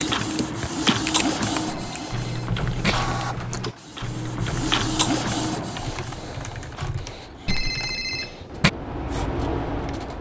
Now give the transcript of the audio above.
(no speech)